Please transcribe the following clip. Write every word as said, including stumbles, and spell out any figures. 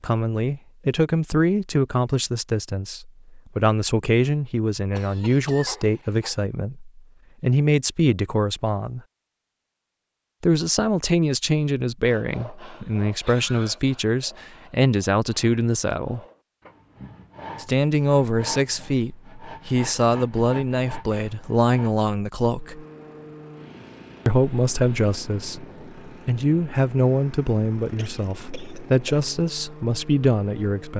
Commonly, it took him three to accomplish this distance, but on this occasion he was in an unusual state of excitement, and he made speed to correspond. There was a simultaneous change in his bearing, in the expression of his features, and his altitude in the saddle. Standing over six feet, he saw the bloody knife blade lying along the cloak. Your hope must have justice, and you have no one to blame but yourself. That justice must be done at your expense.